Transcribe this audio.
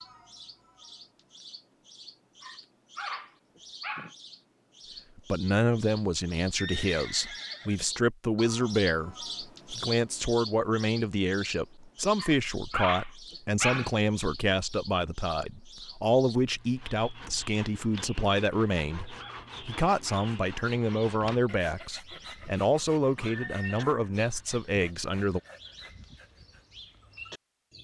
But none of them was in answer to his. We've stripped the Whizzer bare. He glanced toward what remained of the airship. Some fish were caught, and some clams were cast up by the tide, all of which eked out the scanty food supply that remained. He caught some by turning them over on their backs, and also located a number of nests of eggs under the